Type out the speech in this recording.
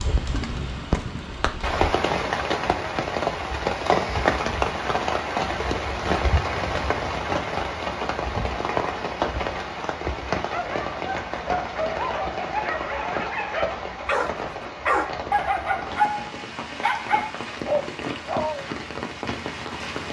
(no speech)